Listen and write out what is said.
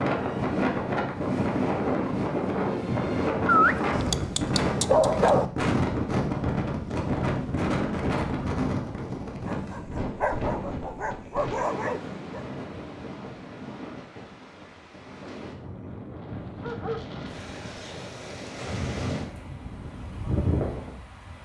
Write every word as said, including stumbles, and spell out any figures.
(no speech)